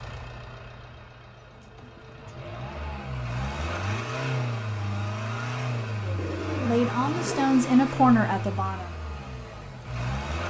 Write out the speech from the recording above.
Laid on the stones in a corner at the bottom.